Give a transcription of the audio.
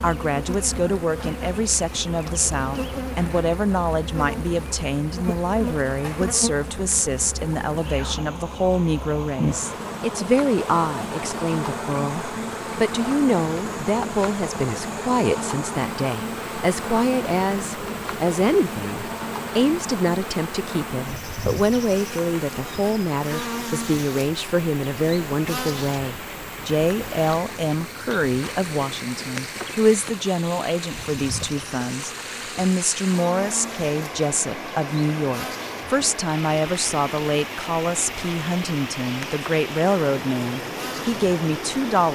Our graduates go to work in every section of the South, and whatever knowledge might be obtained in the library would serve to assist in the elevation of the whole Negro race. "It's very odd," exclaimed the girl. "But do you know, that bull has been as quiet since that day. As quiet as anything." Ames did not attempt to keep him, but went away feeling that the whole matter was being arranged for him in a very wonderful way. J.L.M. Curry of Washington, who is the general agent for these two funds, and Mr. Morris K. Jessup of New York. First time I ever saw the late Collis P. Huntington, the great railroad man, he gave me $2